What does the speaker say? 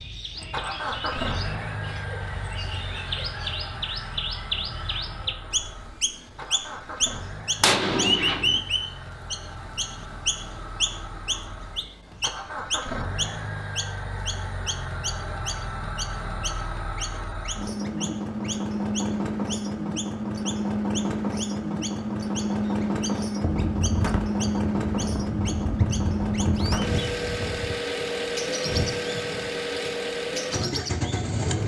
(no speech)